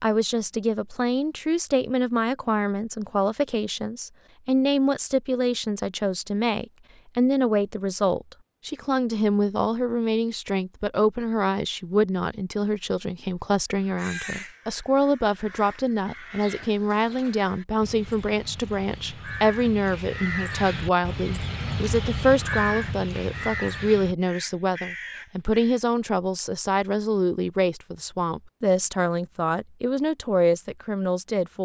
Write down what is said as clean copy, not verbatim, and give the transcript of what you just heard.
I was just to give a plain, true statement of my acquirements and qualifications, and name what stipulations I chose to make, and then await the result." She clung to him with all her remaining strength, but open her eyes she would not until her children came clustering around her. A squirrel above her dropped a nut, and as it came rattling down, bouncing from branch to branch, every nerve in her tugged wildly. It was at the first growl of thunder that Freckles really had noticed the weather, and putting his own troubles aside resolutely, raced for the swamp. This, Tarling thought, it was notorious that criminals did fool